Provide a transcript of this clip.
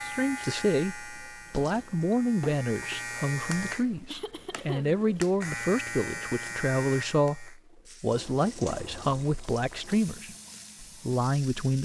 Strange to say, black mourning banners hung from the trees, and every door in the first village which the travelers saw was likewise hung with black streamers. Lying between